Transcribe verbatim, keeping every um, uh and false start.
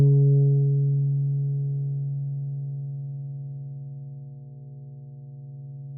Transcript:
(no speech)